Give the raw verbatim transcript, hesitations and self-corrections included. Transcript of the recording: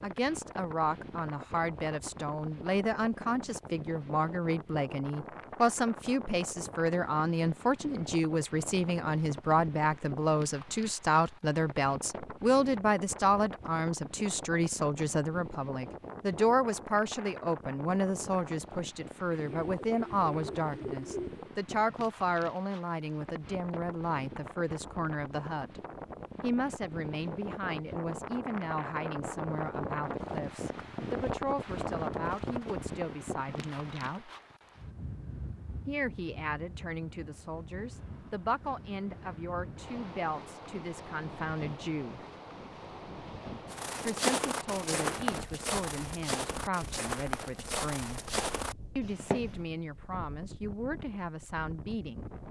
Against a rock on a hard bed of stone lay the unconscious figure of Marguerite Blakeney, while some few paces further on the unfortunate Jew was receiving on his broad back the blows of two stout leather belts, wielded by the stolid arms of two sturdy soldiers of the Republic. The door was partially open. One of the soldiers pushed it further, but within all was darkness, the charcoal fire only lighting with a dim red light the furthest corner of the hut. He must have remained behind and was even now hiding somewhere about the cliffs. The patrols were still about. He would still be sighted, no doubt. Here, he added, turning to the soldiers, the buckle end of your two belts to this confounded Jew. Her senses told her that each was sword in hand, crouching, ready for the spring. You deceived me in your promise. You were to have a sound beating.